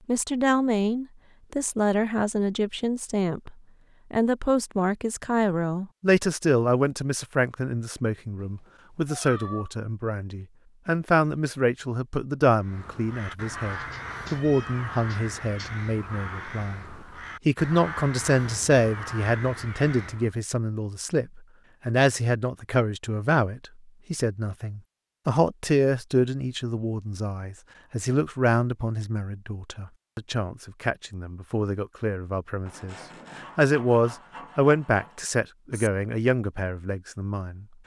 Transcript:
Mr. Dalmain, this letter has an Egyptian stamp, and the postmark is Cairo. Later still, I went to Mr. Franklin in the smoking room with the soda water and brandy, and found that Miss Rachel had put the diamond clean out of his head. The warden hung his head and made no reply. He could not condescend to say that he had not intended to give his son-in-law the slip, and as he had not the courage to avow it, he said nothing. A hot tear stood in each of the warden's eyes as he looked round upon his married daughter. A chance of catching them before they got clear of our premises. As it was, I went back to set a-going a younger pair of legs than mine.